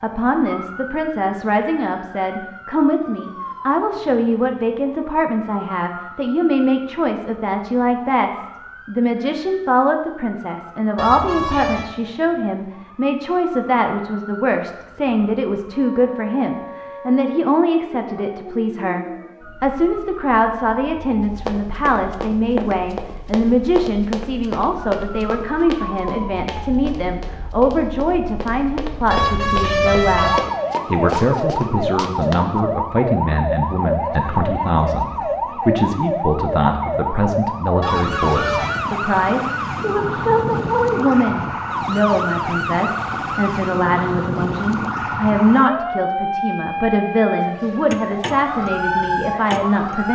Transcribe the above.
Upon this, the princess, rising up, said, "Come with me. I will show you what vacant apartments I have, that you may make choice of that you like best." The magician followed the princess, and of all the apartments she showed him, made choice of that which was the worst, saying that it was too good for him, and that he only accepted it to please her. As soon as the crowd saw the attendants from the palace, they made way, and the magician, perceiving also that they were coming for him, advanced to meet them, overjoyed to find his plot succeed so well. They were careful to preserve the number of fighting men and women at 20,000, which is equal to that of the present military force. Surprised, "You have killed the holy woman." "No, my princess," answered Aladdin with emotion. "I have not killed Fatima, but a villain who would have assassinated me if I had not prevented